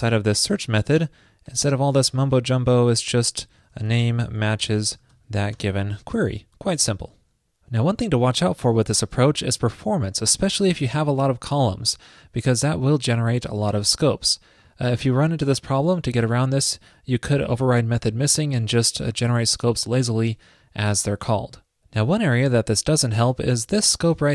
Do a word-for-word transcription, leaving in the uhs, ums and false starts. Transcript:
outside of this search method, instead of all this mumbo jumbo, it's just a name matches that given query. Quite simple. Now, one thing to watch out for with this approach is performance, especially if you have a lot of columns, because that will generate a lot of scopes. Uh, if you run into this problem, to get around this, you could override method missing and just uh, generate scopes lazily as they're called. Now, one area that this doesn't help is this scope right